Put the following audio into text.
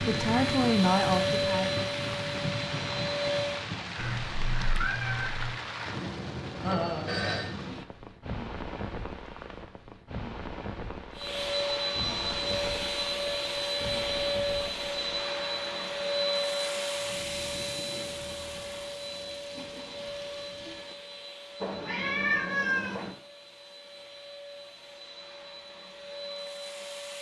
With territory now occupied,